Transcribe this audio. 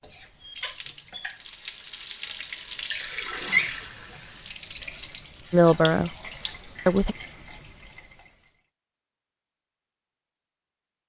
Millboro.